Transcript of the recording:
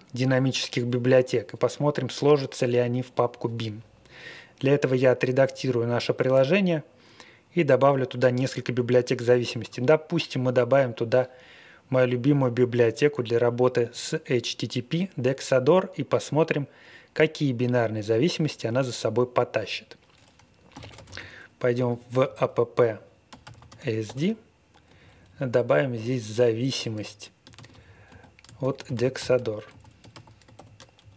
динамических библиотек и посмотрим, сложатся ли они в папку bin. Для этого я отредактирую наше приложение и добавлю туда несколько библиотек зависимости. Допустим, мы добавим туда мою любимую библиотеку для работы с HTTP, Dexador, и посмотрим, какие бинарные зависимости она за собой потащит. Пойдем в app.asd, добавим здесь зависимость от Dexador.